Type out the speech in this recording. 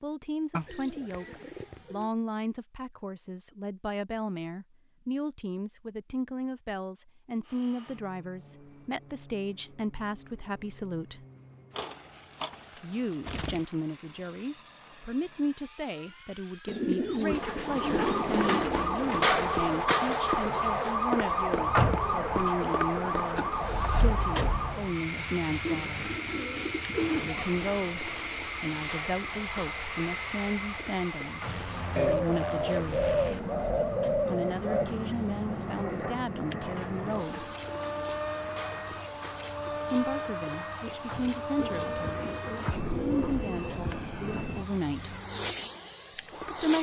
Bull teams of 20 yoke, long lines of pack horses led by a bell mare, mule teams with a tinkling of bells and singing of the drivers, met the stage and passed with happy salute. You, gentlemen of the jury, permit me to say that it would give me great pleasure to send Mr. Rude to hang each and every one of you for bringing a murderer guilty only of manslaughter. You can go, and I devoutly hope the next man you stand on will be one of the jury. On another occasion, a man was found stabbed on the Caribou Road. In Barkerville, which became the center of the town, saloons and dance halls filled overnight.